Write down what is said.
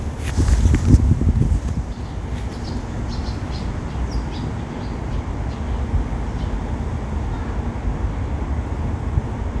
(no speech)